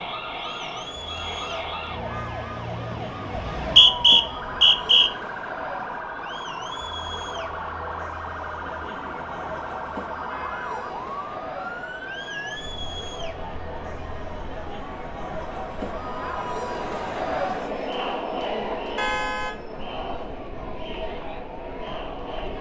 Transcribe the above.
(no speech)